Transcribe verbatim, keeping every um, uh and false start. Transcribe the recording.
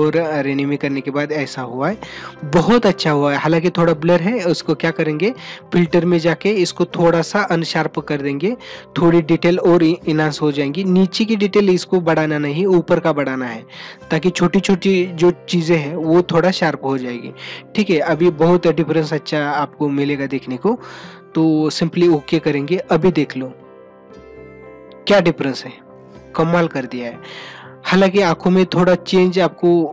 और रिन्यू करने के बाद ऐसा हुआ है, बहुत अच्छा हुआ है। हालांकि थोड़ा ब्लर है, उसको क्या करेंगे फिल्टर में जाके इसको थोड़ा सा अनशार्प कर देंगे, थोड़ी डिटेल और इनहांस हो जाएंगी। नीचे की डिटेल इसको बढ़ाना नहीं, ऊपर का बढ़ाना है, ताकि छोटी छोटी जो चीज़ें हैं वो थोड़ा शार्प हो जाएगी। ठीक है, अभी बहुत डिफरेंस अच्छा आपको मिलेगा देखने को। तो सिंपली ओके करेंगे, अभी देख लो क्या डिफरेंस है, कमाल कर दिया है। हालांकि आंखों में थोड़ा चेंज आपको